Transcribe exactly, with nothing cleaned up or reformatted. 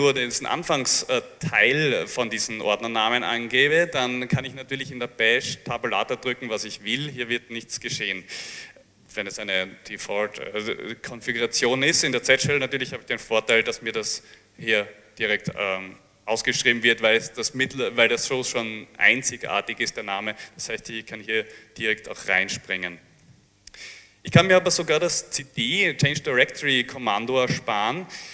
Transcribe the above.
nur den Anfangsteil von diesen Ordnernamen angebe, dann kann ich natürlich in der Bash Tabulator drücken, was ich will. Hier wird nichts geschehen, wenn es eine Default-Konfiguration ist. In der Z-Shell natürlich habe ich den Vorteil, dass mir das hier direkt ähm, ausgeschrieben wird, weil das, Mittel, weil das so schon einzigartig ist, der Name. Das heißt, ich kann hier direkt auch reinspringen. Ich kann mir aber sogar das C D, Change Directory Kommando, ersparen.